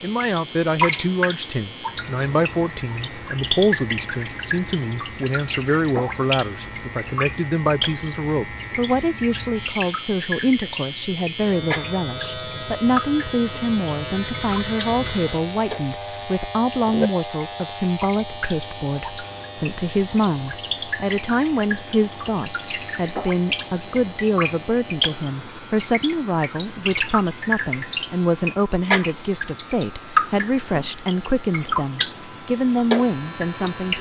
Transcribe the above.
In my outfit I had 2 large tents, 9x14, and the poles of these tents, it seemed to me, would answer very well for ladders, if I connected them by pieces of rope. For what is usually called social intercourse she had very little relish, but nothing pleased her more than to find her hall table whitened with oblong morsels of symbolic pasteboard, pleasant to his mind, at a time when his thoughts had been a good deal of a burden to him. Her sudden arrival, which promised nothing, and was an open-handed gift of fate, had refreshed and quickened them, given them wings and something to